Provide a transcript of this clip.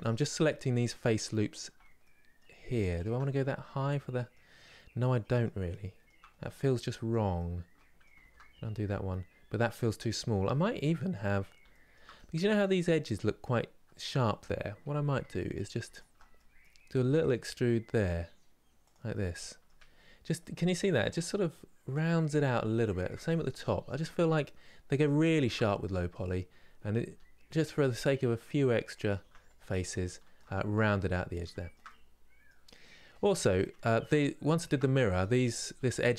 I'm just selecting these face loops here. Do I want to go that high for the... No, I don't really. That feels just wrong. I'll do that one. But that feels too small. I might even have... Because you know how these edges look quite sharp there? What I might do is just do a little extrude there. Like this. Just, can you see that? It just sort of rounds it out a little bit. Same at the top. I just feel like they go really sharp with low poly. And it, just for the sake of a few extra faces, rounded out the edge there. Also, once I did the mirror, this edge